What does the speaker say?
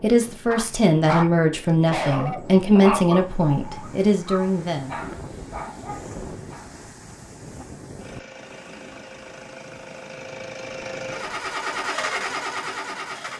It is the first tin that emerge from nothing, and commencing in a point, it is during then.